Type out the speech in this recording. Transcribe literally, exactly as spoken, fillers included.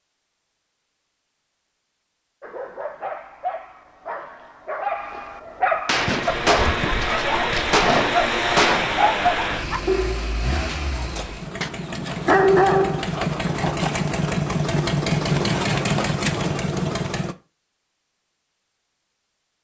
(no speech)